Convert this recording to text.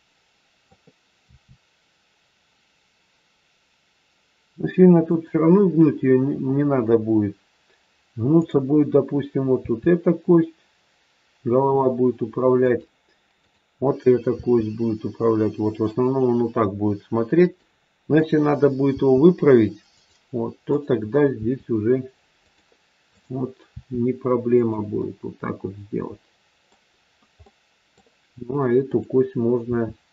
Сильно тут все равно гнуть ее не надо будет. Гнуться будет, допустим, вот тут эта кость. Голова будет управлять. Вот эта кость будет управлять. Вот в основном он вот так будет смотреть. Но если надо будет его выправить, вот, то тогда здесь уже вот не проблема будет вот так вот сделать. Ну а эту кость можно